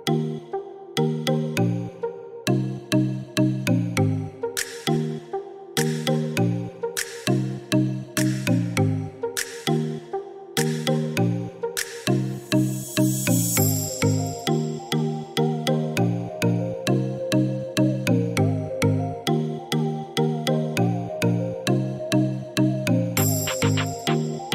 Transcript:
(no speech)